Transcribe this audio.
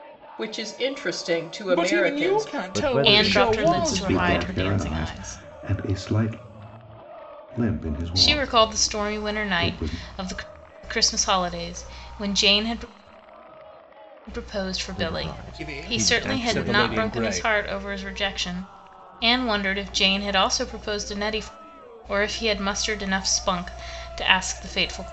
which is interesting to Americans. Anne dropped her lids to hide her dancing eyes. And a slight limp in his walk. She recalled the stormy winter night of the Christmas holidays when Jane had proposed for Billy. He certainly had not broken his heart over his rejection. Anne wondered if Jane had also proposed to Nettie, or if he had mustered enough spunk to ask the fateful